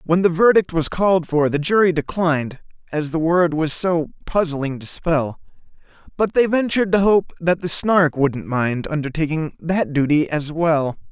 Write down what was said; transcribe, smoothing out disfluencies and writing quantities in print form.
When the verdict was called for, the jury declined, as the word was so puzzling to spell. But they ventured to hope that the Snark wouldn't mind undertaking that duty as well.